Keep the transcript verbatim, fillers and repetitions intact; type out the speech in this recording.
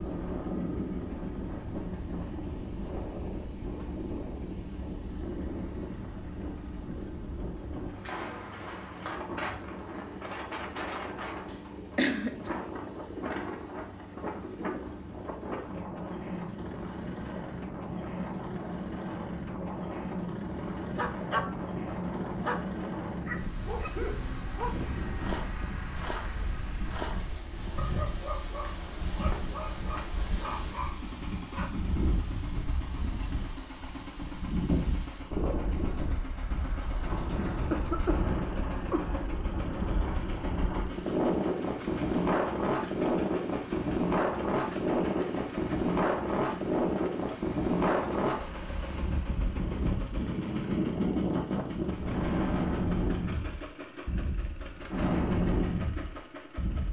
(no speech)